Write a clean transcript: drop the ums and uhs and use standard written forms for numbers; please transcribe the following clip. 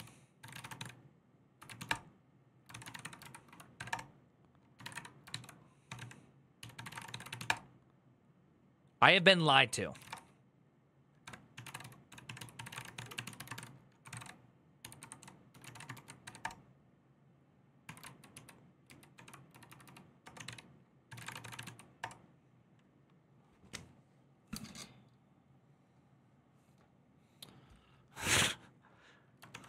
I have been lied to.